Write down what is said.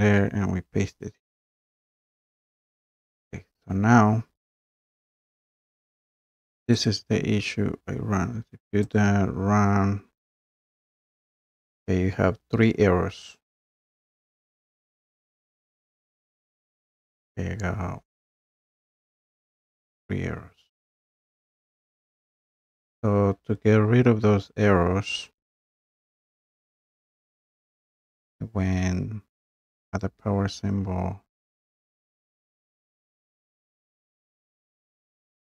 there and we paste it. Okay, so now this is the issue I run. If you then run, okay, you have 3 errors. Okay, I got 3 errors. So to get rid of those errors, when at the power symbol,